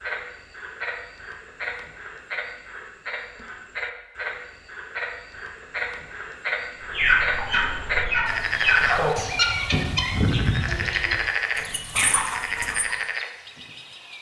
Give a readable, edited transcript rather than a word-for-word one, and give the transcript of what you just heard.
(no speech)